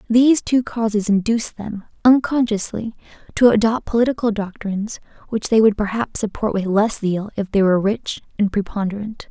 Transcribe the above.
These two causes induced them, unconsciously, to adopt political doctrines which they would perhaps support with less zeal if they were rich and preponderant.